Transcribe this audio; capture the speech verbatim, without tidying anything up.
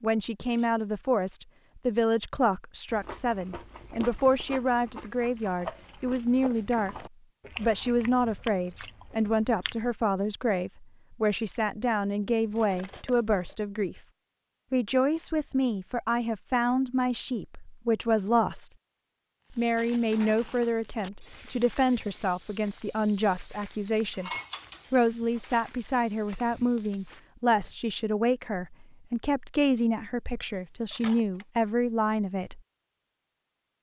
When she came out of the forest the village clock struck seven, and before she arrived at the graveyard it was nearly dark. But she was not afraid, and went up to her father's grave, where she sat down and gave way to a burst of grief. "Rejoice with me, for I have found my sheep which was lost." Mary made no further attempt to defend herself against the unjust accusation. Rosalie sat beside her without moving, lest she should awake her, and kept gazing at her picture till she knew every line of it.